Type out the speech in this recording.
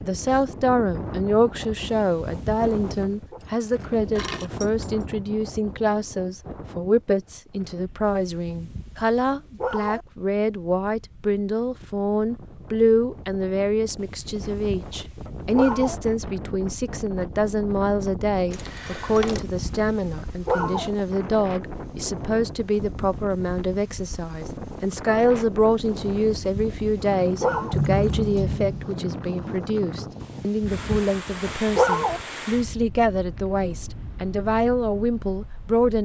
The South Durham and Yorkshire Show at Darlington has the credit for first introducing classes for Whippets into the prize ring. Colour: black, red, white, brindle, fawn, blue, and the various mixtures of each. Any distance between 6 and a dozen miles a day, according to the stamina and condition of the dog, is supposed to be the proper amount of exercise, and scales are brought into use every few days to gauge the effect which is being produced, ending the full length of the person, loosely gathered at the waist, and a veil or wimple broad enough